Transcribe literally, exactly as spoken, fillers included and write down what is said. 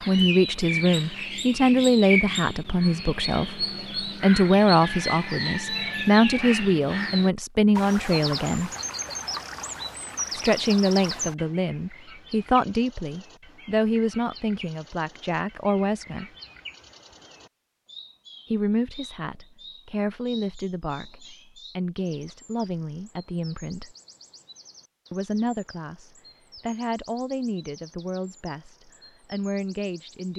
When he reached his room, he tenderly laid the hat upon his bookshelf, and to wear off his awkwardness, mounted his wheel and went spinning on trail again. Stretching the length of the limb, he thought deeply, though he was not thinking of Black Jack or Wessner. He removed his hat, carefully lifted the bark, and gazed lovingly at the imprint. There was another class that had all they needed of the world's best, and were engaged in